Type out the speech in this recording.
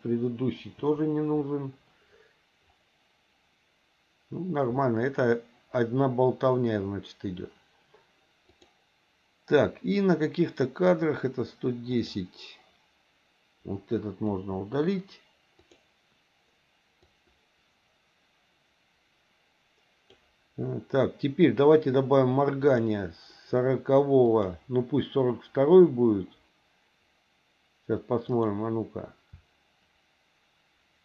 Предыдущий тоже не нужен. Ну, нормально. Это одна болтовня, значит, идет. Так, и на каких-то кадрах это 110. Вот этот можно удалить. Так, теперь давайте добавим моргание с 40-го. Ну пусть 42-й будет. Сейчас посмотрим, а ну-ка.